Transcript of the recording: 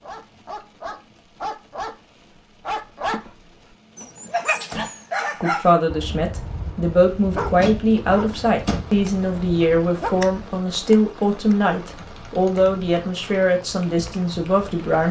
Good Father de Smet, the boat moved quietly out of sight. The season of the year will form on a still autumn night, although the atmosphere at some distance above the ground